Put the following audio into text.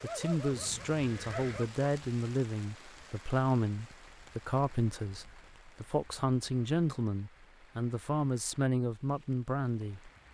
The timbers strain to hold the dead and the living, the ploughmen, the carpenters, the fox-hunting gentlemen, and the farmers smelling of mutton brandy.